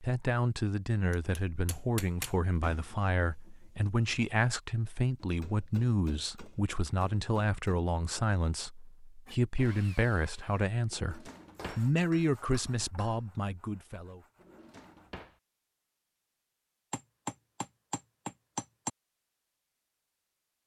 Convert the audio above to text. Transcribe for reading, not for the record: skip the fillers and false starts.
sat down to the dinner that had been hoarding for him by the fire, and when she asked him faintly what news, which was not until after a long silence, he appeared embarrassed how to answer. "Merrier Christmas, Bob, my good fellow."